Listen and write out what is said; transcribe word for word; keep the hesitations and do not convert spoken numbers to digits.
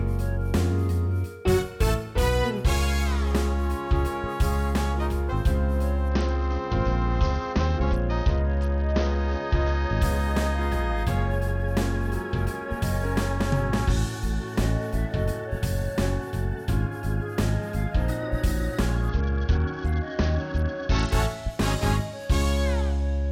(no speech)